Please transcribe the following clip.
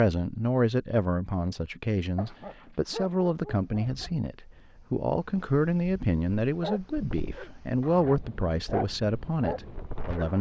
present, nor is it ever upon such occasions, but several of the company had seen it, who all concurred in the opinion that it was a good beef, and well worth the price that was set upon it, $11.